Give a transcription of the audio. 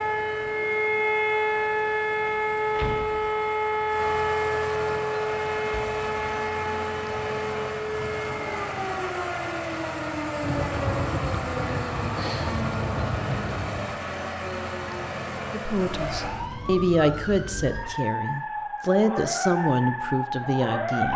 Reporters. Maybe I could, said Carrie, glad that someone approved of the idea.